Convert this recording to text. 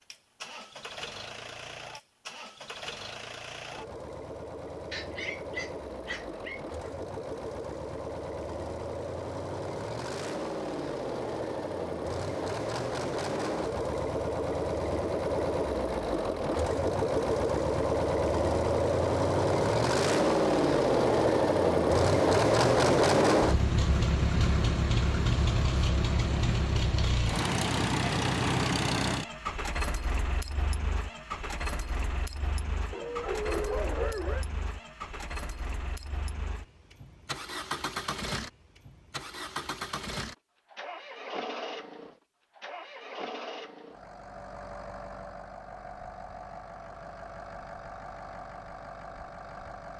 (no speech)